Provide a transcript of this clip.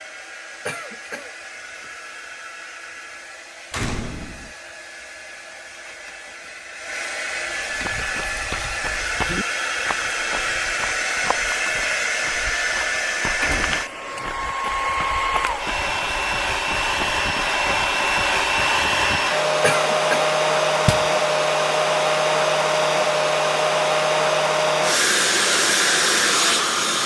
(no speech)